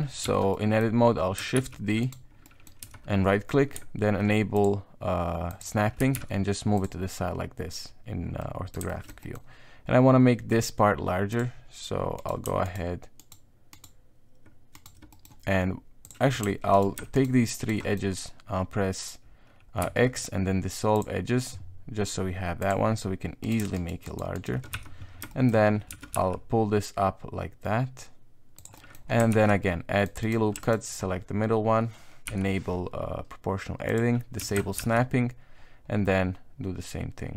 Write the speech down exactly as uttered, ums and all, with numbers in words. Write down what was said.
So in edit mode, I'll shift D and right click, then enable uh, snapping and just move it to the side like this in uh, orthographic view. And I want to make this part larger, so I'll go ahead and actually I'll take these three edges, I'll press uh, X and then dissolve edges, just so we have that one, so we can easily make it larger. And then I'll pull this up like that, and then again add three loop cuts, select the middle one, enable uh, proportional editing, disable snapping, and then do the same thing.